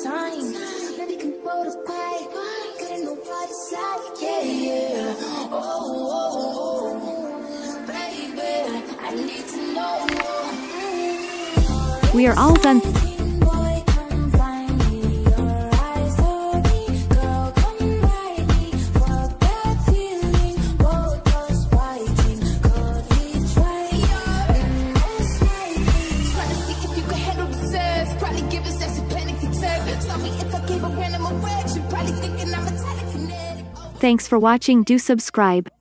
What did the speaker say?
time. Maybe can go to fight. Couldn't know what it's like, yeah. Oh, baby, I need to know. We are all done. Thanks for watching. Do subscribe.